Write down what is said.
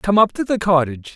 Come up to the cottage.